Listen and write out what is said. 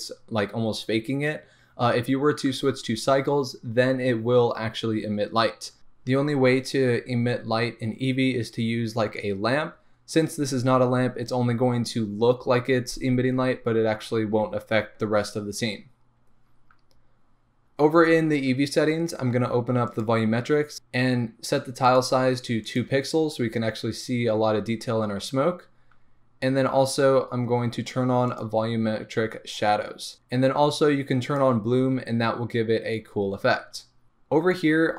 like almost faking it. If you were to switch to cycles, then it will actually emit light. The only way to emit light in Eevee is to use like a lamp. Since this is not a lamp, it's only going to look like it's emitting light, but it actually won't affect the rest of the scene. Over in the Eevee settings, I'm going to open up the volumetrics and set the tile size to 2 pixels so we can actually see a lot of detail in our smoke. And then also I'm going to turn on volumetric shadows. And then also you can turn on bloom and that will give it a cool effect. Over here